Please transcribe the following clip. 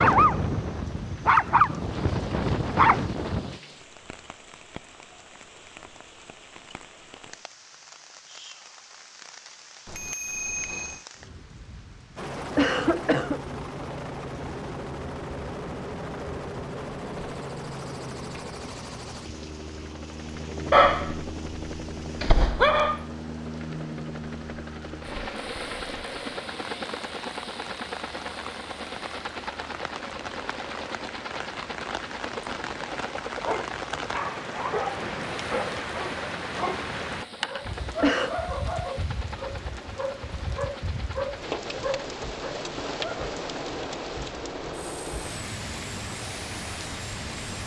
(no speech)